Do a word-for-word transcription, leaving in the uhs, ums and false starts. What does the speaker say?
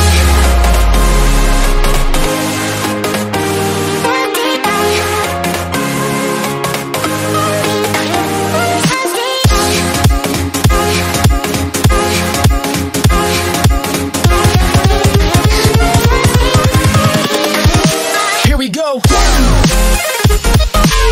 Here we go.